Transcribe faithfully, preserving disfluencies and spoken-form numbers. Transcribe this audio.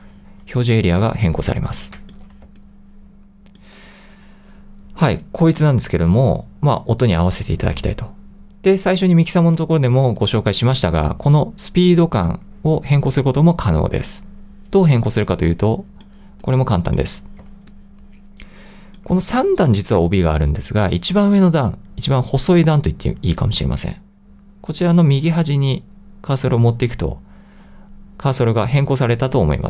表示エリアが変更されます。はい。こいつなんですけれども、まあ、音に合わせていただきたいと。で、最初にミキサモのところでもご紹介しましたが、このスピード感を変更することも可能です。どう変更するかというと、これも簡単です。このさん段実は帯があるんですが、一番上の段、一番細い段と言っていいかもしれません。こちらの右端にカーソルを持っていくと、カーソルが変更されたと思います。